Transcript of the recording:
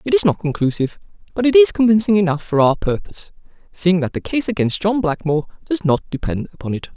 It is not conclusive, but it is convincing enough for our purpose, seeing that the case against John Blackmore does not depend upon it.